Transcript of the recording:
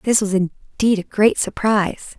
This was indeed a great surprise.